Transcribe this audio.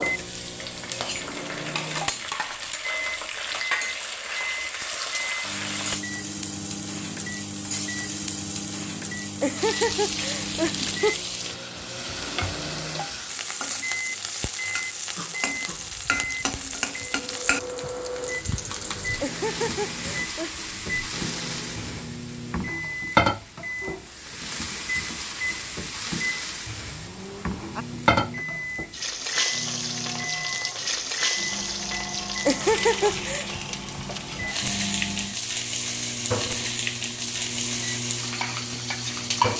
(no speech)